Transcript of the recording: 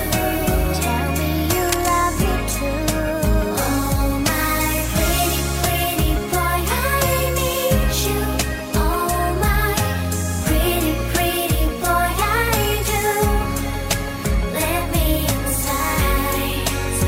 (no speech)